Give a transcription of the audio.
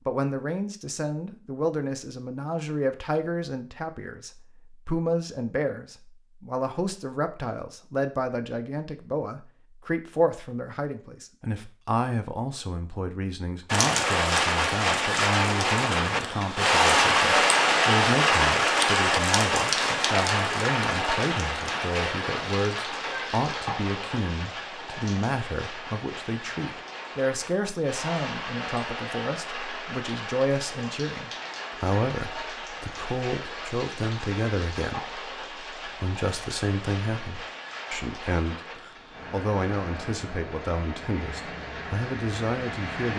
But when the rains descend, the wilderness is a menagerie of tigers and tapirs, pumas and bears, while a host of reptiles, led by the gigantic boa, creep forth from their hiding place. And if I have also employed reasonings not derived without, but lying within the compass of our purpose, there is no cause for thee to marvel that thou hast learned and played with authority that words ought to be akin to the matter of which they treat. There is scarcely a sound in a tropical forest which is joyous and cheering. However, the cold drove them together again, when just the same thing happened. And although I now anticipate what thou intendest, I have a desire to hear